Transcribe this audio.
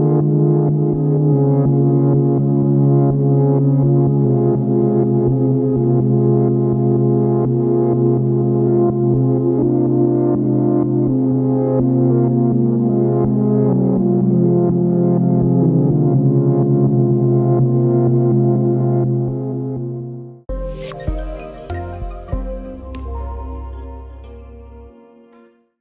(no speech)